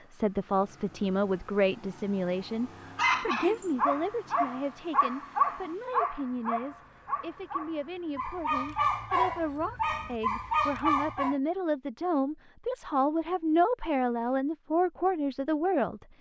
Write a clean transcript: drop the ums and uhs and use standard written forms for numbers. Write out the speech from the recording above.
said the false Fatima with great dissimulation. "Forgive me the liberty I have taken, but my opinion is, if it can be of any importance, that if a roc's egg were hung up in the middle of the dome, this hall would have no parallel in the 4 corners of the world.